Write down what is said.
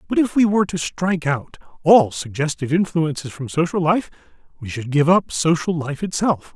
But if we were to strike out all suggestive influences from social life, we should give up social life itself.